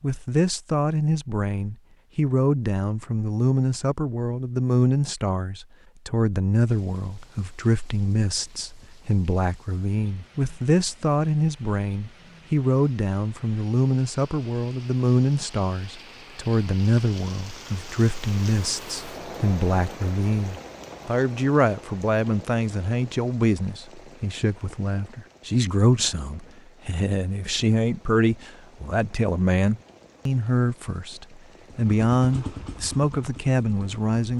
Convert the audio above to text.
With this thought in his brain, he rode down from the luminous upper world of the moon and stars toward the nether world of drifting mists and black ravine. With this thought in his brain, he rode down from the luminous upper world of the moon and stars toward the nether world of drifting mists and black ravine. Served you right for blabbing things that ain't your business. He shook with laughter. She's growed some, and if she ain't pretty, well, I'd tell her, man. Seen her first, and beyond, the smoke of the cabin was rising